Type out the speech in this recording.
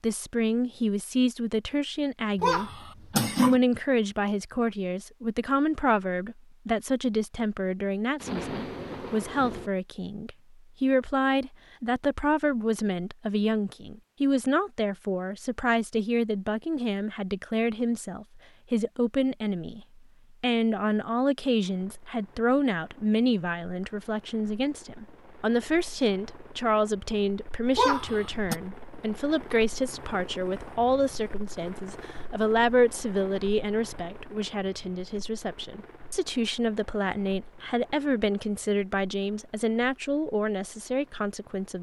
This spring, he was seized with a tertian ague, and when encouraged by his courtiers with the common proverb that such a distemper during that season was health for a king, he replied that the proverb was meant of a young king. He was not, therefore, surprised to hear that Buckingham had declared himself his open enemy, and on all occasions had thrown out many violent reflections against him. On the first hint, Charles obtained permission to return, and Philip graced his departure with all the circumstances of elaborate civility and respect which had attended his reception. The institution of the Palatinate had ever been considered by James as a natural or necessary consequence of